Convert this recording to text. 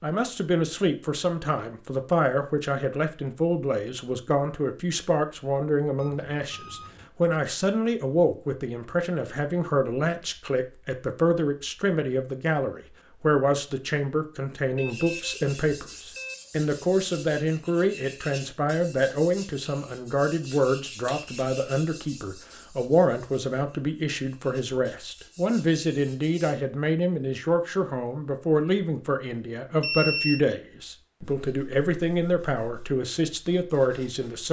I must have been asleep for some time, for the fire, which I had left in full blaze, was gone to a few sparks wandering among the ashes, when I suddenly awoke with the impression of having heard a latch click at the further extremity of the gallery, where was the chamber containing books and papers. In the course of that inquiry it transpired that, owing to some unguarded words dropped by the under-keeper, a warrant was about to be issued for his arrest. One visit indeed I had made him in his Yorkshire home before leaving for India of but a few days, able to do everything in their power to assist the authorities in the